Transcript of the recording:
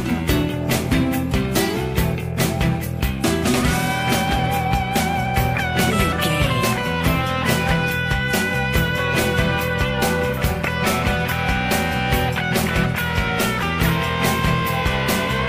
(no speech)